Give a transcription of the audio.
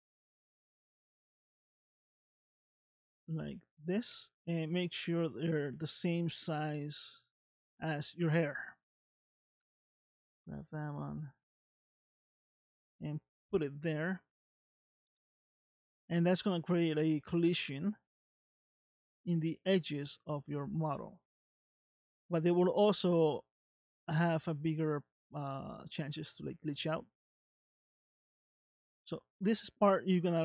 like this, and make sure they're the same size as your hair. Grab that one and put it there, and that's going to create a collision in the edges of your model, but they will also have a bigger chances to like glitch out. So this part you're gonna